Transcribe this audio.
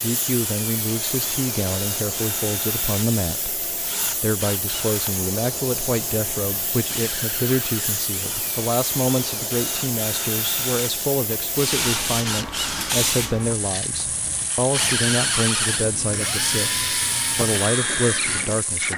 GQ then removes his tea gown and carefully folds it upon the mat, thereby disclosing the immaculate white death robe which it had hitherto concealed. The last moments of the great tea masters were as full of exquisite refinement as had been their lives. Solace he did not bring to the bedside of the sick, but a light of bliss to the darkness of